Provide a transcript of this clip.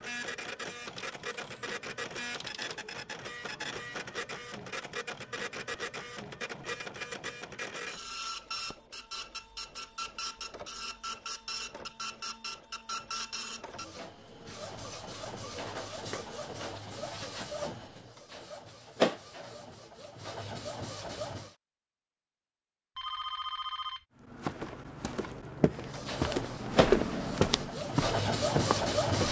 (no speech)